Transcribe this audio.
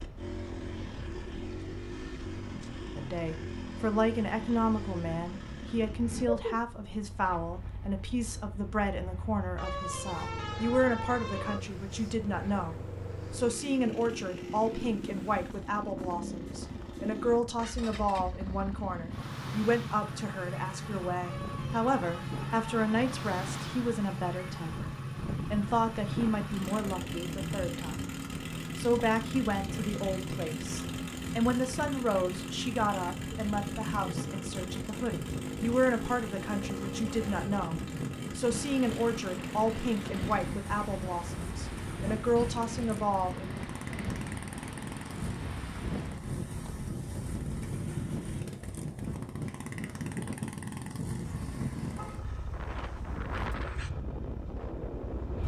a day. For like an economical man, he had concealed half of his fowl and a piece of the bread in the corner of his cell. You were in a part of the country which you did not know. So seeing an orchard, all pink and white with apple blossoms, and a girl tossing a ball in one corner, you went up to her to ask your way. However, after a night's rest, he was in a better temper, and thought that he might be more lucky the third time. So back he went to the old place. And when the sun rose, she got up and left the house in search of the hoodie. You were in a part of the country which you did not know. So seeing an orchard, all pink and white with apple blossoms, and a girl tossing a ball